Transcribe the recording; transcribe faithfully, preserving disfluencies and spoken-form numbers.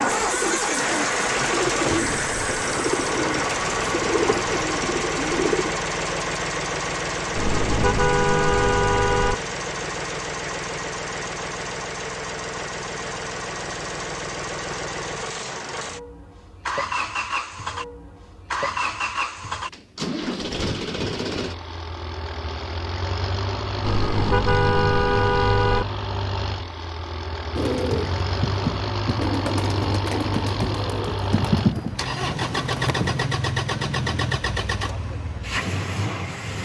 (no speech)